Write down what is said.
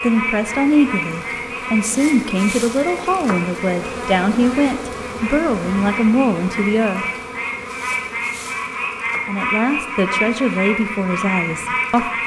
Then he pressed on eagerly, and soon came to the little hollow in the wood. Down he went, burrowing like a mole into the earth. And at last the treasure lay before his eyes. Off